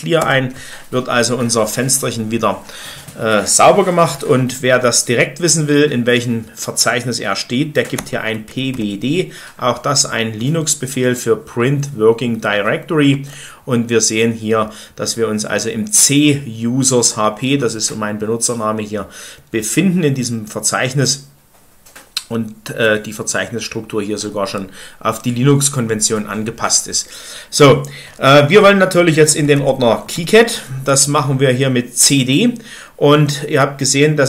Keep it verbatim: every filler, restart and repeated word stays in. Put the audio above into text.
Clear ein, wird also unser Fensterchen wieder äh, sauber gemacht. Und wer das direkt wissen will, in welchem Verzeichnis er steht, der gibt hier ein P W D, auch das ein Linux-Befehl für Print Working Directory. Und wir sehen hier, dass wir uns also im C-Users H P, das ist mein Benutzername hier, befinden in diesem Verzeichnis. Und äh, die Verzeichnisstruktur hier sogar schon auf die Linux-Konvention angepasst ist. So, äh, wir wollen natürlich jetzt in den Ordner KiCad. Das machen wir hier mit C D. Und ihr habt gesehen, dass